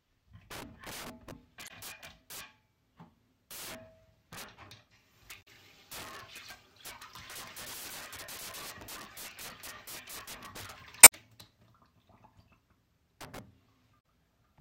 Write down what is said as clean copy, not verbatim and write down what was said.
(no speech)